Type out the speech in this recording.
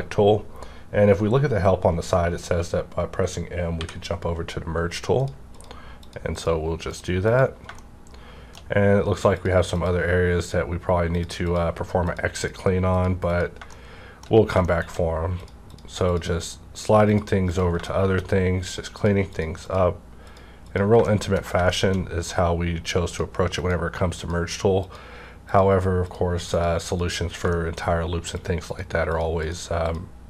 tool. And if we look at the help on the side, it says that by pressing M we can jump over to the merge tool. And so we'll just do that. And it looks like we have some other areas that we probably need to perform an exit clean on, but we'll come back for them. So just sliding things over to other things, just cleaning things up in a real intimate fashion is how we chose to approach it whenever it comes to merge tool. However, of course, solutions for entire loops and things like that are always